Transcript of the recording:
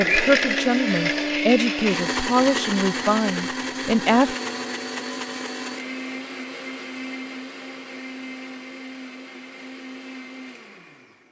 A perfect gentleman, educated, polished, and refined, and